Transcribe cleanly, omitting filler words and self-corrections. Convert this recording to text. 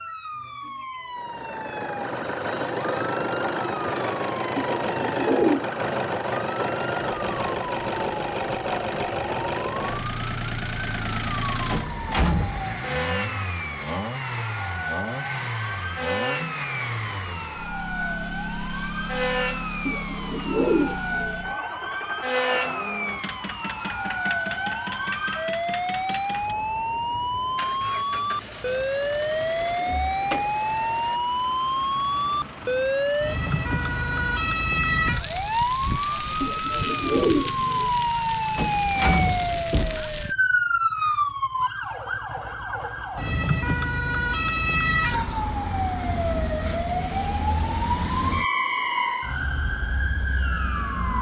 (no speech)